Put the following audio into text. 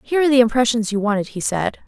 "Here are the impressions you wanted," he said.